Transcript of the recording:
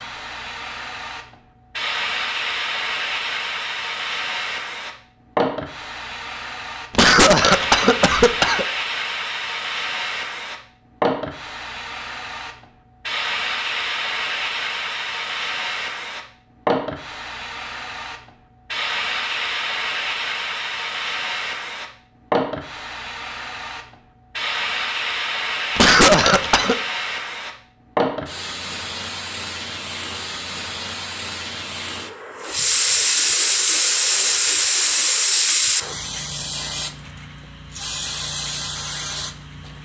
(no speech)